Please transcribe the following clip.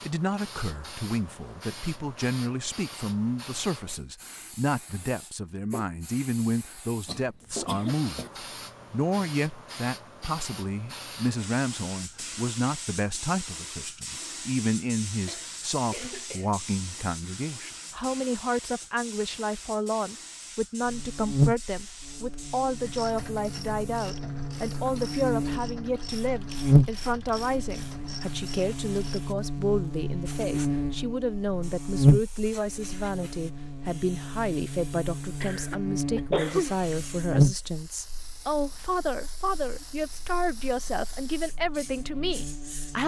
It did not occur to Wingfold that people generally speak from the surfaces, not the depths of their minds, even when those depths are moved. Nor yet that possibly Mrs. Ramshorn was not the best type of a Christian, even in his soft, walking congregation. How many hearts of anguish lie forlorn, with none to comfort them, with all the joy of life died out, and all the fear of having yet to live in front arising. Had she cared to look the cause boldly in the face, she would have known that Miss Ruth Levice's vanity had been highly fed by Dr. Kemp's unmistakable desire for her assistance. "Oh, Father, Father, you have starved yourself and given everything to me. I